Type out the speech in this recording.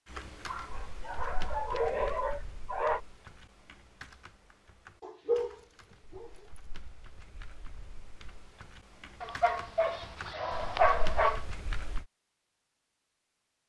(no speech)